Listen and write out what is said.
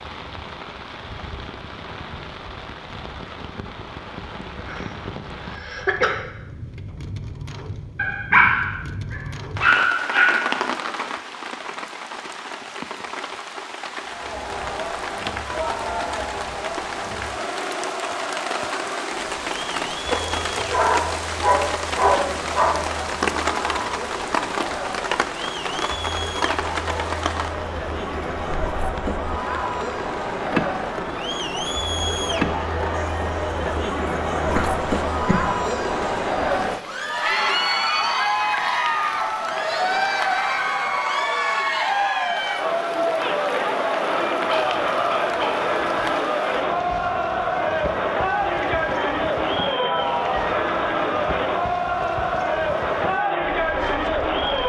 (no speech)